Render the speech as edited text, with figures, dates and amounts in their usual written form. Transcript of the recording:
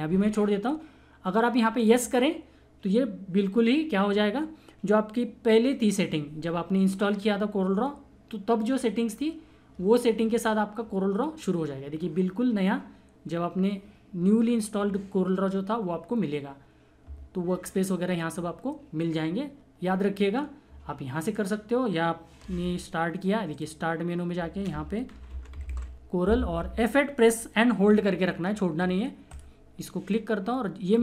अभी मैं छोड़ देता हूँ। अगर आप यहाँ पे यस करें तो ये बिल्कुल ही क्या हो जाएगा, जो आपकी पहले थी सेटिंग जब आपने इंस्टॉल किया था कोरल ड्रॉ, तो तब जो सेटिंग्स थी वो सेटिंग के साथ आपका कोरल ड्रॉ शुरू हो जाएगा। देखिए बिल्कुल नया, जब आपने न्यूली इंस्टॉल्ड कोरल ड्रॉ जो था वो आपको मिलेगा। तो वर्क स्पेस वगैरह यहाँ सब आपको मिल जाएंगे। याद रखिएगा आप यहाँ से कर सकते हो, या आपने स्टार्ट किया, देखिए स्टार्ट मेनू में जाके यहाँ पे कोरल और F8 प्रेस एंड होल्ड करके रखना है, छोड़ना नहीं है। इसको क्लिक करता हूँ और ये